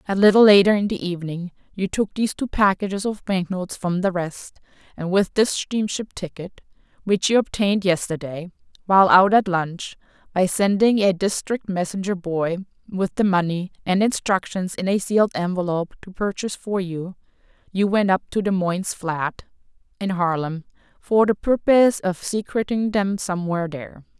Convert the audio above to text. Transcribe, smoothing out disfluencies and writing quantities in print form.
A little later in the evening, you took these 2 packages of banknotes from the rest, and with this steamship ticket, which you obtained yesterday, while out at lunch, by sending a district messenger boy with the money and instructions in a sealed envelope to purchase for you, you went up to the Moines flat in Harlem for the purpose of secreting them somewhere there.